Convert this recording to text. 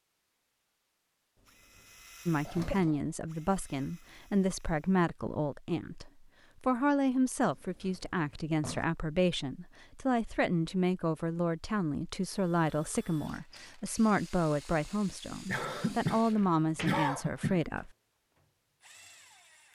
my companions of the buskin and this pragmatical old aunt, for Harleigh himself refused to act against her approbation, till I threatened to make over Lord Townley to Sir Lydell Sycamore, a smart beau at Brighthelmstone, that all the mammas and aunts are afraid of.